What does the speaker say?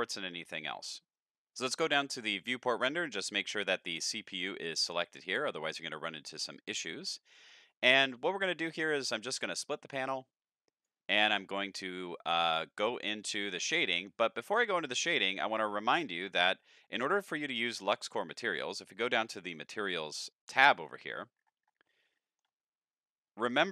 and anything else. So let's go down to the viewport render and just make sure that the CPU is selected here. Otherwise, you're going to run into some issues. And what we're going to do here is I'm just going to split the panel. And I'm going to go into the shading. But before I go into the shading, I want to remind you that in order for you to use LuxCore materials, if you go down to the materials tab over here, remember